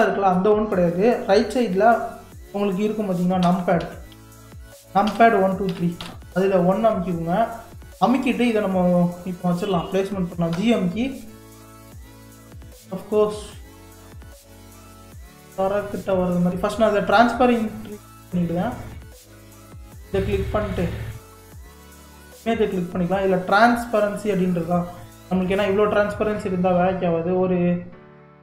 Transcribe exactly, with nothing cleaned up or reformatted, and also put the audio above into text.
இருக்கலாம், அந்த ஒன்றும் கிடையாது. ரைட் சைடில் உங்களுக்கு இருக்கும் பார்த்தீங்கன்னா நம்பேட் நம்பேட் ஒன் டூ த்ரீ அதில் ஒன்று அமுக்கிக்கோங்க. அமுக்கிட்டு இதை நம்ம இப்போ வச்சிடலாம், பிளேஸ்மெண்ட் பண்ணலாம். ஜி அமுக்கி அஃப்கோர்ஸ் தரக்கிட்ட வர்றது மாதிரி ஃபஸ்ட் நான் அதை ட்ரான்ஸ்பரண்ட் பண்ணிவிடுவேன். இதை கிளிக் பண்ணிட்டு இமேஜை கிளிக் பண்ணிக்கலாம். இதில் ட்ரான்ஸ்பரன்சி அப்படின்றதா நம்மளுக்கு, ஏன்னா இவ்வளோ ட்ரான்ஸ்பரன்சி இருந்தால் வேலைக்கு ஆகாது. ஒரு